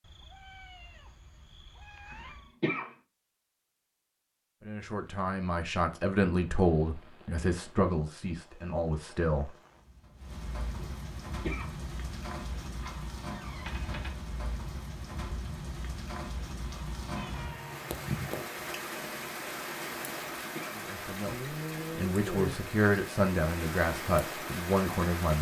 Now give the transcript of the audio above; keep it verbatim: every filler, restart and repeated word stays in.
But in a short time, my shots evidently told, as his struggles ceased and all was still. And which were secured at sundown in the grass hut in one corner of my